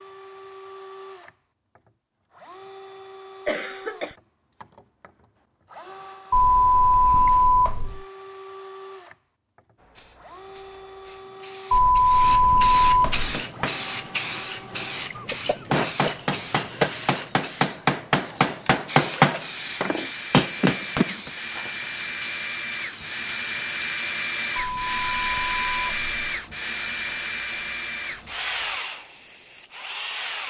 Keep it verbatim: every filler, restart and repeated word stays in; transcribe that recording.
(no speech)